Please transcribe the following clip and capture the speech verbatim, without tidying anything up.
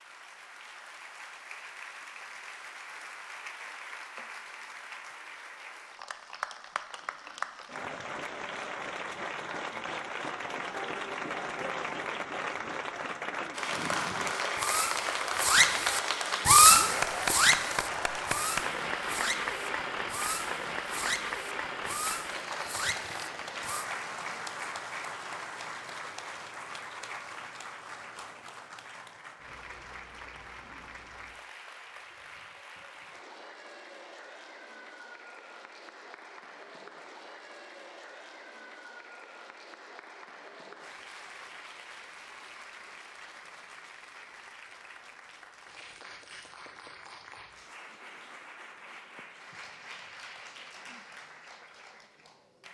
(no speech)